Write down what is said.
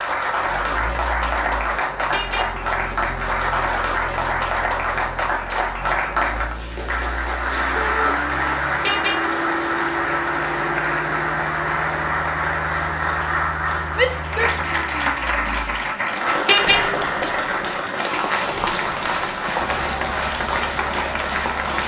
(no speech)